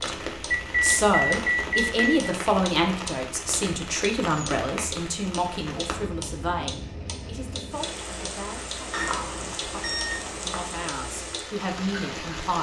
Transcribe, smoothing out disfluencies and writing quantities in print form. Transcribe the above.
So, if any of the following anecdotes seem to treat of umbrellas in too mocking or frivolous a vein, it is the fault of the bad taste, not ours, who have meaning and